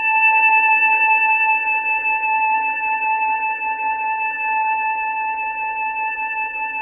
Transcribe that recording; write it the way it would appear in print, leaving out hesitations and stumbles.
(no speech)